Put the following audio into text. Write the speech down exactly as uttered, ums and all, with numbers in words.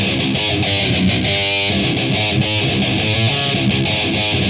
(no speech)